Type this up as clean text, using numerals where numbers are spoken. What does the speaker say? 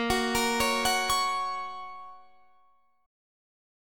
(no speech)